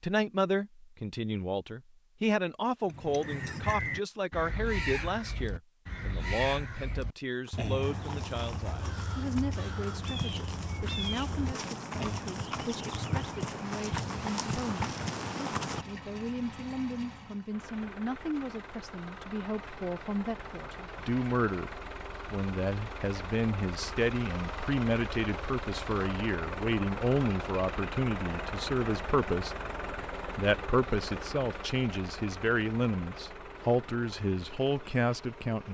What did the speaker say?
"Tonight, Mother," continued Walter, "he had an awful cold and coughed just like our Harry did last year." And the long pent-up tears flowed from the child's eyes. He was never a great strategist, but he now conducted a which extracted from Wade and Boney papers made by William to London, convinced him that nothing was at present to be hoped for from that quarter. Do murder, when that has been his steady and premeditated purpose for a year, waiting only for opportunity to serve his purpose, that purpose itself changes his very lineaments, alters his whole cast of countenance.